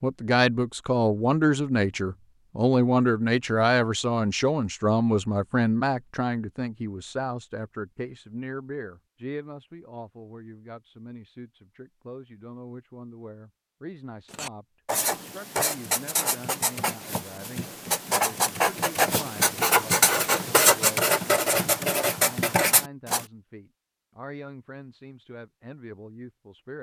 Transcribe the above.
what the guidebooks call wonders of nature. Only wonder of nature I ever saw in Schoenstrom was my friend Mac trying to think he was soused after a case of near beer. Gee, it must be awful where you've got so many suits of trick clothes you don't know which one to wear. Reason I stopped, struck me you've never done any mountain driving. It was 9,000 feet. Our young friend seems to have enviable youthful spirit.